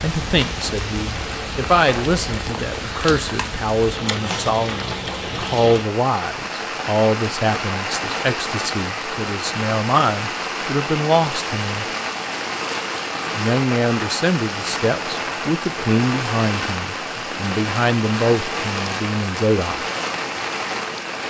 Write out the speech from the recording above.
And to think, said he, if I had listened to that accursed talisman of Solomon, all the lies, all this happiness, this ecstasy that is now mine, would have been lost to me. The young man descended the steps with the queen behind him, and behind them both came the demon Zadok.